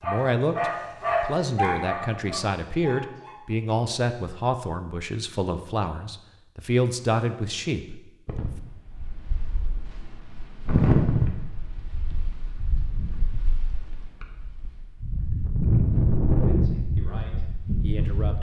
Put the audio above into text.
The more I looked, the pleasanter that countryside appeared, being all set with hawthorn bushes full of flowers, the fields dotted with sheep.